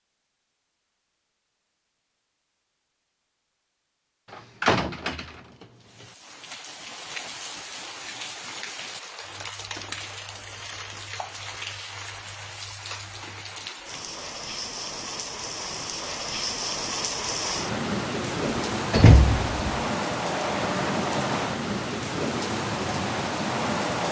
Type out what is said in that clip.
(no speech)